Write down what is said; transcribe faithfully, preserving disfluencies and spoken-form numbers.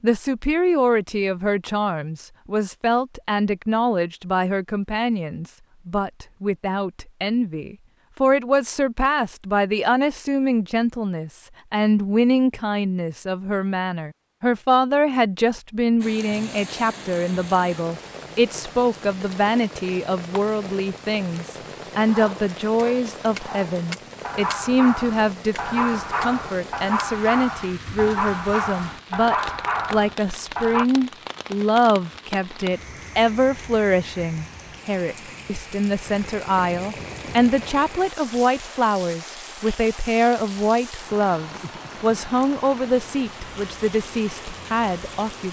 The superiority of her charms was felt and acknowledged by her companions, but without envy, for it was surpassed by the unassuming gentleness and winning kindness of her manner. Her father had just been reading a chapter in the Bible. It spoke of the vanity of worldly things and of the joys of heaven. It seemed to have diffused comfort and serenity through her bosom, but, like a spring, love kept it ever flourishing. Herrick placed in the center aisle, and the chaplet of white flowers, with a pair of white gloves, was hung over the seat which the deceased had occupied.